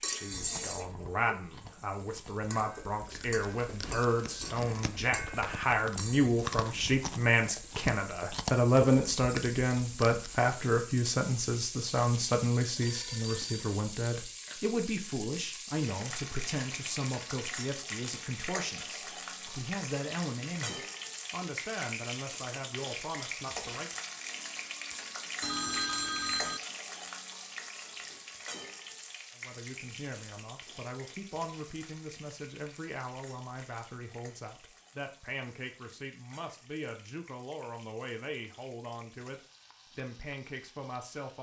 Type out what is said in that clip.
She's gone riding, I whisper in my Bronx ear, with Birdstone Jack, the hired mule from Sheepman's Canada. At 11 it started again, but after a few sentences the sound suddenly ceased and the receiver went dead. It would be foolish, I know, to pretend to sum up Dostoevsky as a contortionist. He has that element in him. Understand that unless I have your promise not to write... Whether you can hear me or not, but I will keep on repeating this message every hour while my battery holds out. That pancake receipt must be a Jucalorum the way they hold on to it. Them pancakes for myself